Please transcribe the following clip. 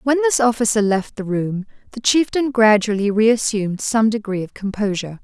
When this officer left the room, the chieftain gradually reassumed some degree of composure.